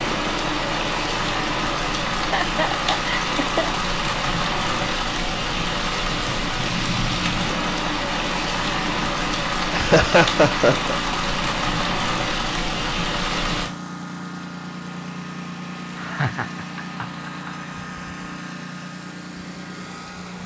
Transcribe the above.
(no speech)